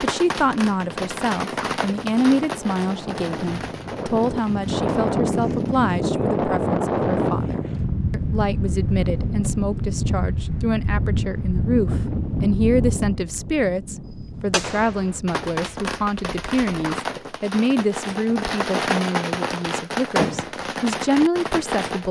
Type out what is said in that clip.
But she thought not of herself, and the animated smile she gave him told how much she felt herself obliged for the preference of her father. Light was admitted and smoke discharged through an aperture in the roof, and here the scent of spirits, for the traveling smugglers who haunted the Pyrenees had made this rude people familiar with the use of liquors, was generally perceptible